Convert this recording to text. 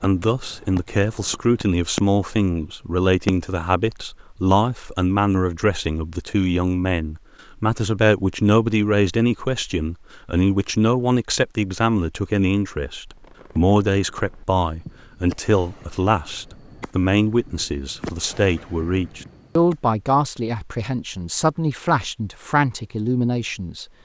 and thus in the careful scrutiny of small things relating to the habits, life, and manner of dressing of the two young men, matters about which nobody raised any question, and in which no one except the examiner took any interest. More days crept by, until, at last, the main witnesses for the state were reached. Filled by ghastly apprehension, suddenly flashed into frantic illuminations,